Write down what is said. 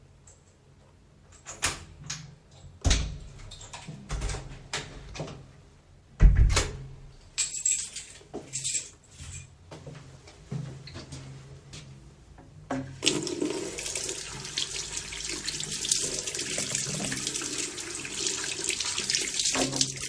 (no speech)